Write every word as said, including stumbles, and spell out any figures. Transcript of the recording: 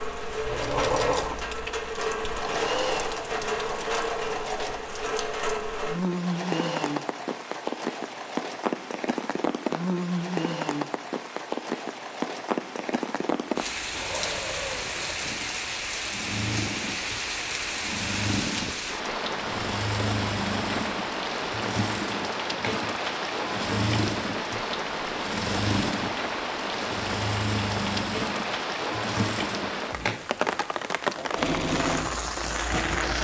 (no speech)